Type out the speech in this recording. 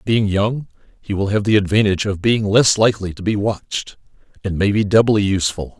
Being young, he will have the advantage of being less likely to be watched, and may be doubly useful